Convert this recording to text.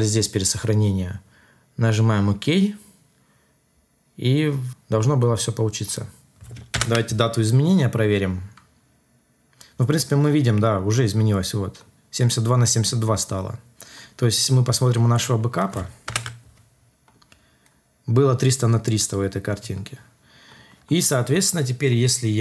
Здесь пересохранение. Нажимаем ОК. И должно было все получиться. Давайте дату изменения проверим. Ну, в принципе, мы видим, да, уже изменилось. Вот. 72 на 72 стало. То есть, если мы посмотрим у нашего бэкапа, было 300 на 300 в этой картинке. И, соответственно, теперь, если